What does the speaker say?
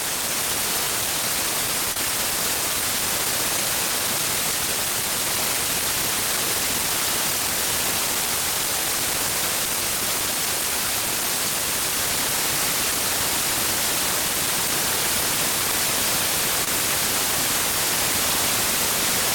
(no speech)